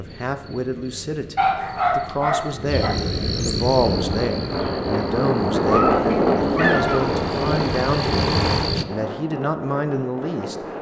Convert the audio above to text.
of half-witted lucidity. The cross was there, the ball was there, and the dome was there, that he was going to climb down from, and that he did not mind in the least